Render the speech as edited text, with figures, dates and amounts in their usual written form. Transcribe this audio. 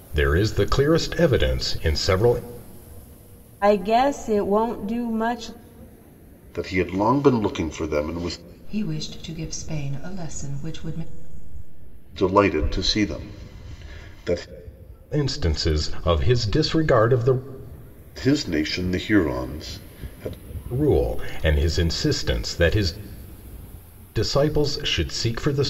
There is the clearest evidence in several... I guess it won't do much... That he had long been looking for them and was... He wished to give Spain a lesson which would... Delighted to see them. That... Instances of his disregard of the... His nation, the Hurons, had... Rule, and his insistence that his... disciples should seek for the...